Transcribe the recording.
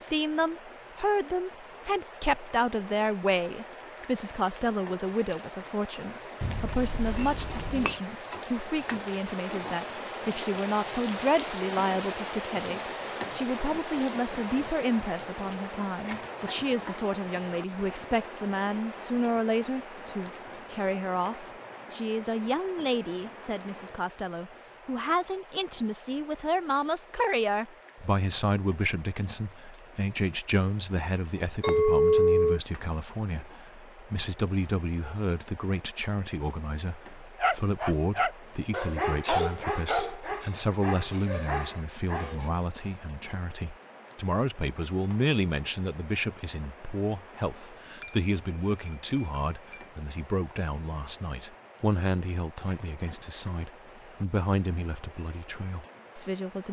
seen them, heard them, and kept out of their way. Mrs. Costello was a widow with a fortune, a person of much distinction, who frequently intimated that, if she were not so dreadfully liable to sick headaches, she would probably have left a deeper impress upon her time. But she is the sort of young lady who expects a man, sooner or later, to carry her off. She is a young lady, said Mrs. Costello, who has an intimacy with her mamma's courier. By his side were Bishop Dickinson, H.H. Jones, the head of the ethical department in the University of California, Mrs. W.W. Hurd, the great charity organizer, Philip Ward, the equally great philanthropist, and several lesser luminaries in the field of morality and charity. Tomorrow's papers will merely mention that the bishop is in poor health, that he has been working too hard, and that he broke down last night. One hand he held tightly against his side, and behind him he left a bloody trail. This vigil was